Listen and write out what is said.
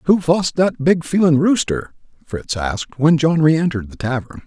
"Who lost that big feelin' rooster?" Fritz asked when John re-entered the tavern.